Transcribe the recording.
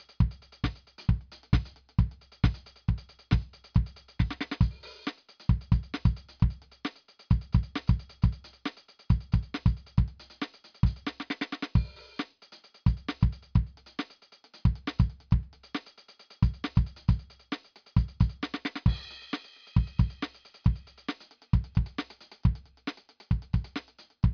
(no speech)